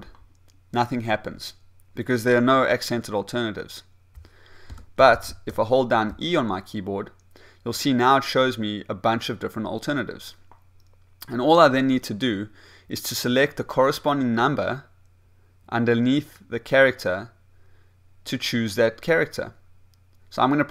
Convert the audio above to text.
nothing happens because there are no accented alternatives. But if I hold down E on my keyboard, you'll see now it shows me a bunch of different alternatives. And all I then need to do is to select the corresponding number underneath the character to choose that character. So I'm going to